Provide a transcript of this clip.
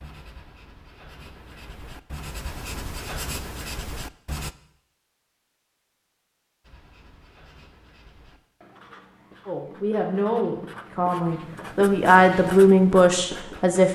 Oh, we have no calmly, though he eyed the blooming bush as if